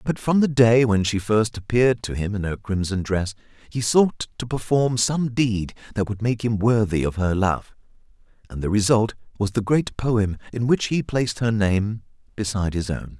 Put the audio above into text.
But from the day when she first appeared to him in her crimson dress, he sought to perform some deed that would make him worthy of her love, and the result was the great poem in which he placed her name beside his own.